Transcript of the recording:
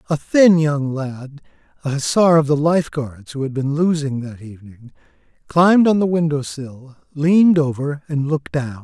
A thin young lad, a hussar of the Life Guards who had been losing that evening, climbed on the window sill, leaned over, and looked down.